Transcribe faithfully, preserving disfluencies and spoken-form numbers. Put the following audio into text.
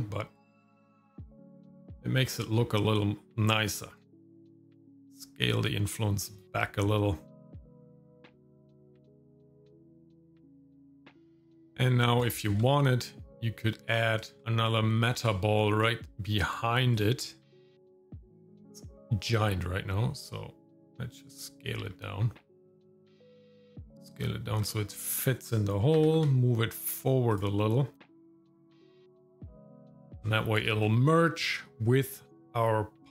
but it makes it look a little nicer. Scale the influence back a little. And now if you wanted, you could add another meta ball right behind it. It's giant right now, so let's just scale it down. Scale it down so it fits in the hole, move it forward a little. And that way it'll merge with our